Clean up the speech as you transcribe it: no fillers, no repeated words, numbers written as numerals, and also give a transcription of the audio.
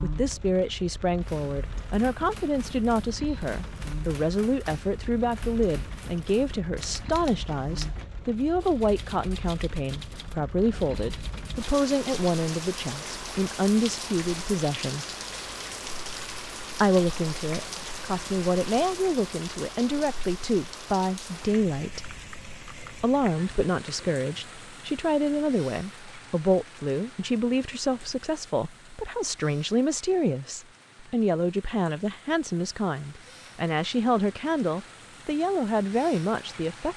With this spirit, she sprang forward, and her confidence did not deceive her. Her resolute effort threw back the lid and gave to her astonished eyes the view of a white cotton counterpane, properly folded, reposing at one end of the chest, in undisputed possession. "I will look into it. Cost me what it may, I will look into it, and directly, too, by daylight." Alarmed, but not discouraged, she tried it another way. A bolt flew, and she believed herself successful, but how strangely mysterious! And yellow Japan of the handsomest kind, and as she held her candle, the yellow had very much the effect